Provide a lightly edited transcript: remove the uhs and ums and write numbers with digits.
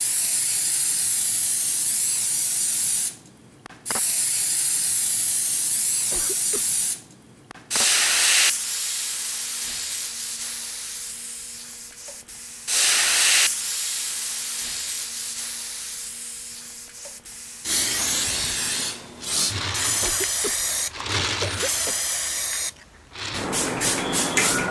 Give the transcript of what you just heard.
(no speech)